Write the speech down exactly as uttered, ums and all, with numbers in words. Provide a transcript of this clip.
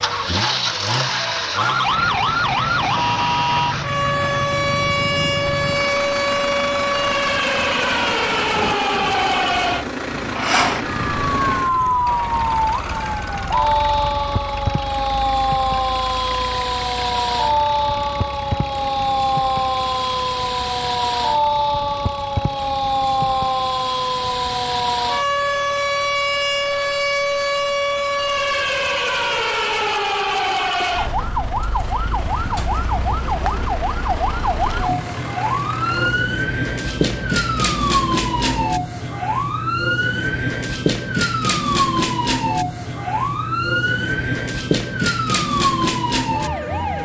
(no speech)